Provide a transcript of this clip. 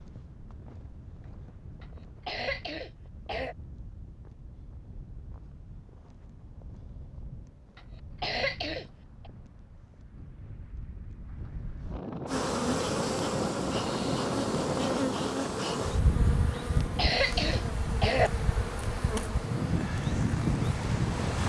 (no speech)